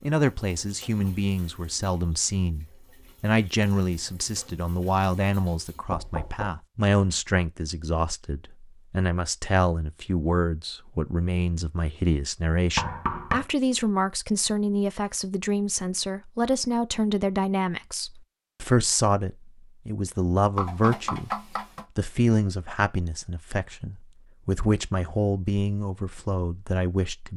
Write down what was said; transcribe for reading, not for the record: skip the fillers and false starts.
In other places, human beings were seldom seen, and I generally subsisted on the wild animals that crossed my path. My own strength is exhausted, and I must tell in a few words what remains of my hideous narration. After these remarks concerning the effects of the dream censor, let us now turn to their dynamics. First sought it was the love of virtue, the feelings of happiness and affection, with which my whole being overflowed, that I wished to